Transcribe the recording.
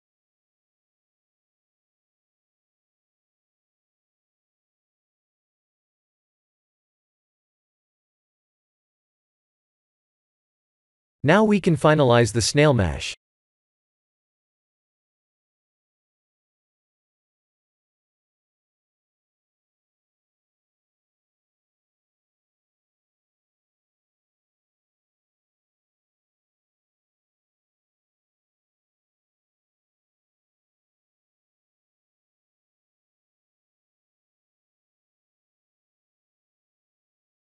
Now we can finalize the snail mash.